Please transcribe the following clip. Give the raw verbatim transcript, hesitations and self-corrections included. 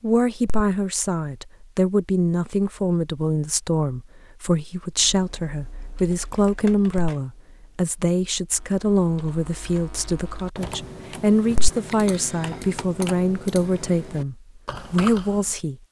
Were he by her side, there would be nothing formidable in the storm, for he would shelter her with his cloak and umbrella, as they should scud along over the fields to the cottage, and reach the fireside before the rain could overtake them. Where was he?